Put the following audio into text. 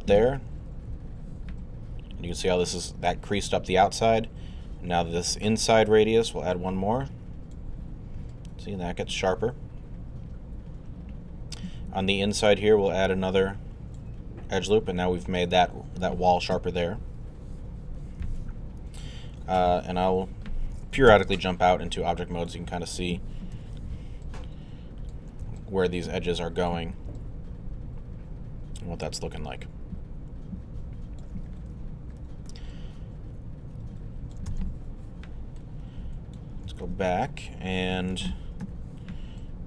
there. And you can see how that creased up the outside. Now this inside radius, we'll add one more. See, that gets sharper. On the inside here, we'll add another edge loop, and now we've made that wall sharper there. And I'll periodically jump out into object mode so you can kind of see where these edges are going and what that's looking like. Let's go back and